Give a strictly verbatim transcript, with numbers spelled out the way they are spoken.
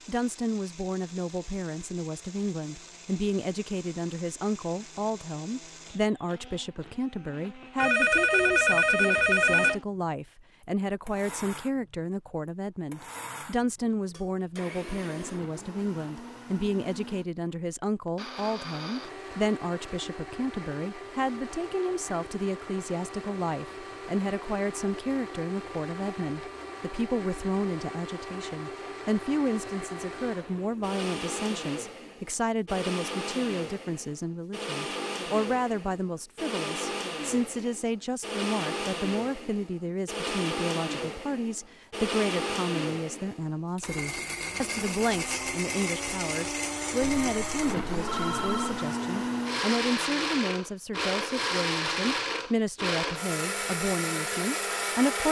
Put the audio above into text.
Dunstan was born of noble parents in the west of England, and being educated under his uncle, Aldhelm, then Archbishop of Canterbury, had betaken himself to the ecclesiastical life, and had acquired some character in the court of Edmund. Dunstan was born of noble parents in the west of England, and being educated under his uncle, Aldhelm, then Archbishop of Canterbury, had betaken himself to the ecclesiastical life, and had acquired some character in the court of Edmund. The people were thrown into agitation, and few instances occurred of more violent dissensions, excited by the most material differences in religion, or rather by the most frivolous, since it is a just remark that the more affinity there is between theological parties, the greater commonly is their animosity. As to the blanks in the English powers, William had attended to his Chancellor's suggestion, and had inserted the names of Sir Joseph Williamson, minister at the Hague, a born Englishman, and of